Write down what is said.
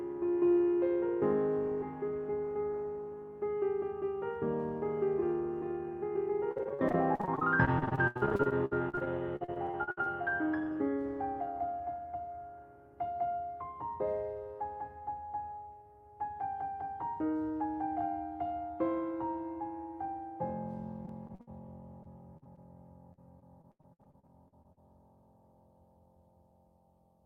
(no speech)